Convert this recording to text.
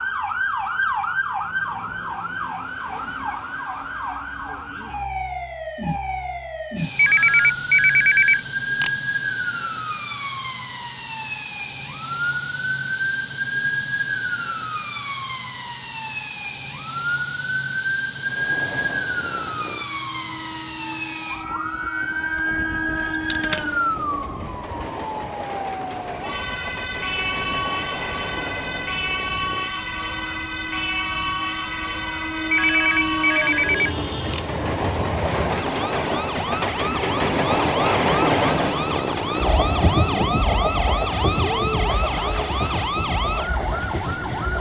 (no speech)